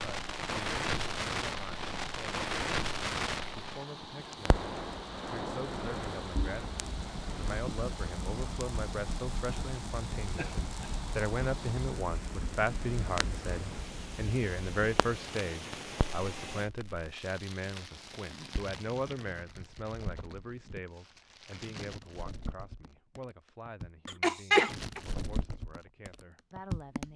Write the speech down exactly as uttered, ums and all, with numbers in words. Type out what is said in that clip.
but his form of protection appeared so deserving of my gratitude. My old love for him overflowed my breast so freshly and spontaneously that I went up to him at once with a fast-beating heart and said, and here, in the very first stage, I was supplanted by a shabby man with a squint, who had no other merit than smelling like a livery stables and being able to walk across me, more like a fly than a human being. The horses were at a canter. About eleven.